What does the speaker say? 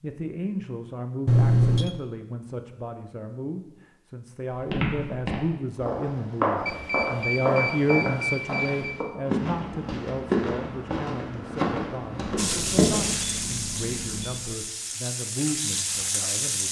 Yet the angels are moved accidentally when such bodies are moved, since they are in them as movers are in the move, and they are here in such a way as not to be elsewhere, which cannot be separate bodies, but not in greater number than the movements of the heavenly